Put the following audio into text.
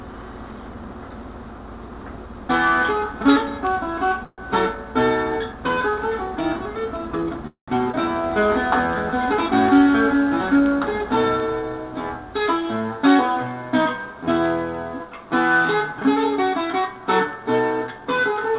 (no speech)